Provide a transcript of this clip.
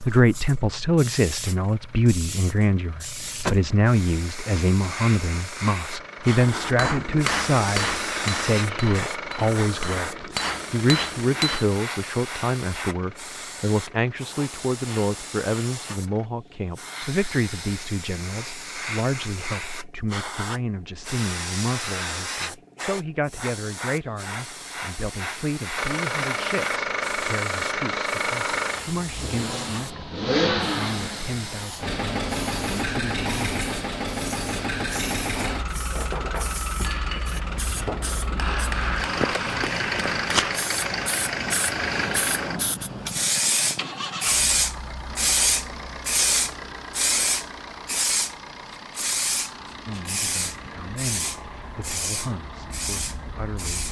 The great temple still exists in all its beauty and grandeur, but is now used as a Mohammedan mosque. He then strapped it to his side and said he would always wear it. He reached the Richard Hills a short time afterward and looked anxiously toward the north for evidence of the Mohawk camp. The victories of these two generals largely helped to make the reign of Justinian remarkable in history. So he got together a great army and built a fleet of 300 ships to carry his troops to Cairo. He marched against Mecca, with 10,000 with all Huns were utterly